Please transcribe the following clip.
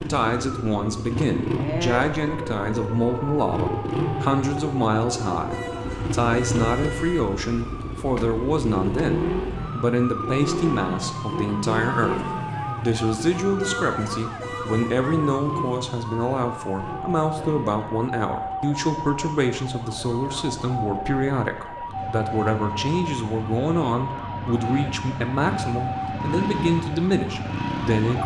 Tides at once begin, gigantic tides of molten lava, hundreds of miles high. Tides not in free ocean, for there was none then, but in the pasty mass of the entire Earth. This residual discrepancy, when every known cause has been allowed for, amounts to about 1 hour. Mutual perturbations of the solar system were periodic, that whatever changes were going on would reach a maximum and then begin to diminish, then